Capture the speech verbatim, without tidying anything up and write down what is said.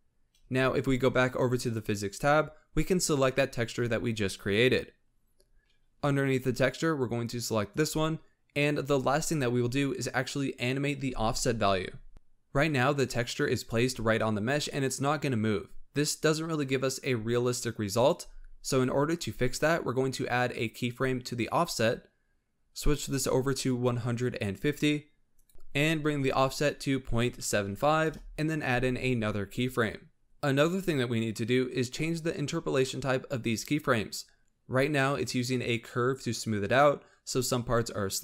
Now, if we go back over to the Physics tab, we can select that texture that we just created. Underneath the texture, we're going to select this one, and the last thing that we will do is actually animate the offset value. Right now, the texture is placed right on the mesh and it's not going to move. This doesn't really give us a realistic result, so in order to fix that, we're going to add a keyframe to the offset, switch this over to one hundred fifty, and bring the offset to zero point seven five, and then add in another keyframe. Another thing that we need to do is change the interpolation type of these keyframes. Right now, it's using a curve to smooth it out, so some parts are